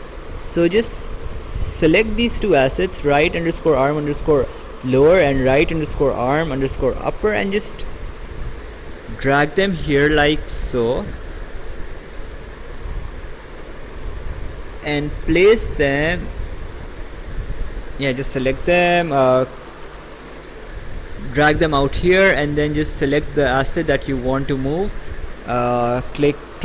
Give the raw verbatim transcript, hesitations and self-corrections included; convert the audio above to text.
So just select these two assets, right underscore arm underscore lower and right underscore arm underscore upper, and just drag them here like so, and place them, yeah, just select them, uh, drag them out here, and then just select the asset that you want to move, uh, click